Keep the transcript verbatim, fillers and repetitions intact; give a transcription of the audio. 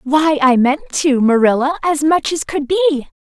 Why, I meant to, Marilla, as much as could be.